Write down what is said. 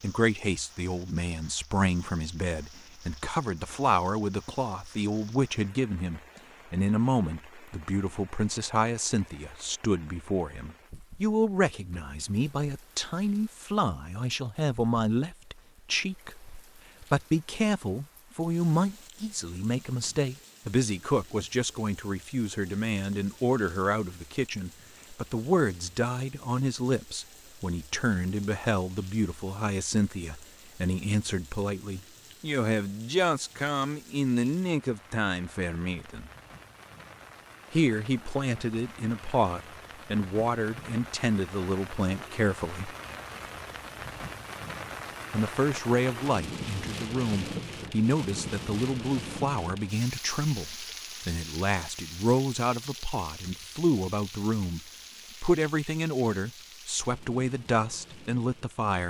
In great haste the old man sprang from his bed and covered the flower with the cloth the old witch had given him, and in a moment the beautiful Princess Hyacinthia stood before him. "You will recognize me by a tiny fly I shall have on my left cheek. But be careful, for you might easily make a mistake." The busy cook was just going to refuse her demand and order her out of the kitchen, but the words died on his lips when he turned and beheld the beautiful Hyacinthia, and he answered politely, "You have just come in the nick of time, fair maiden." Here he planted it in a pot and watered and tended the little plant carefully. When the first ray of light entered the room, he noticed that the little blue flower began to tremble. Then at last it rose out of the pot and flew about the room, put everything in order, swept away the dust, and lit the fire.